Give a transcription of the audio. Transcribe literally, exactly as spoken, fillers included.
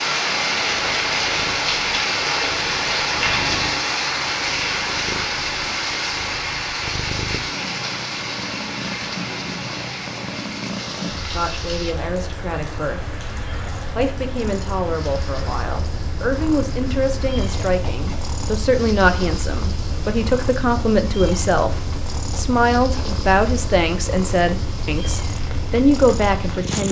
Dutch may be an aristocratic birth. Life became intolerable for a while. Irving was interesting and striking, though certainly not handsome, but he took the compliment to himself, smiled, bowed his thanks, and said, "Thanks. Then you go back and pretend